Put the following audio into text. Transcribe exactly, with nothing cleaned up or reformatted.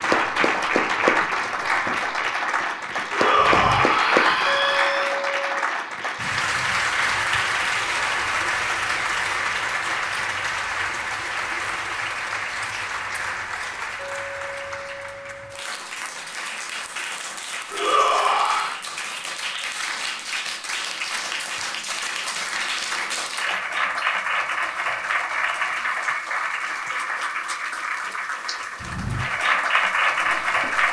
(no speech)